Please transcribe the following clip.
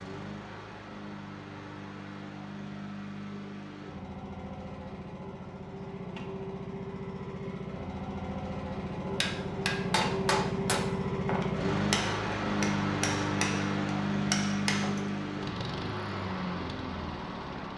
(no speech)